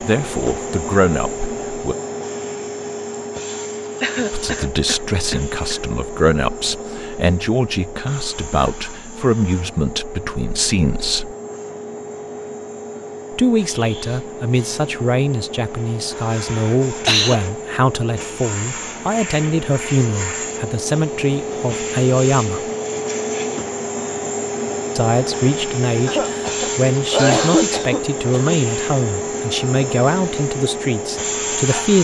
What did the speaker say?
Therefore, the grown-up will to the distressing custom of grown-ups, and Georgie cast about for amusement between scenes. 2 weeks later, amid such rain as Japanese skies know all too well how to let fall, I attended her funeral at the cemetery of Aoyama. Besides, reached an age when she is not expected to remain at home, and she may go out into the streets to the fear